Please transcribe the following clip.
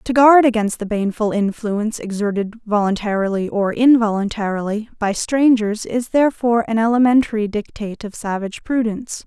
To guard against the baneful influence exerted voluntarily or involuntarily by strangers is therefore an elementary dictate of savage prudence.